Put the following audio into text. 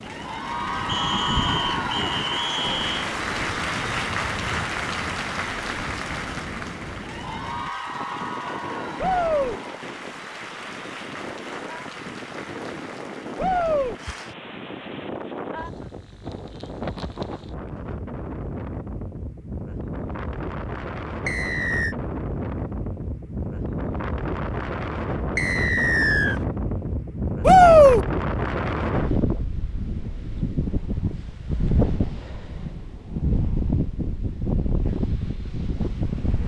(no speech)